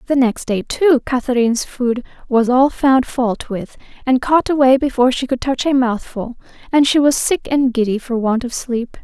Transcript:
The next day, too, Catherine's food was all found fault with, and caught away before she could touch a mouthful, and she was sick and giddy for want of sleep.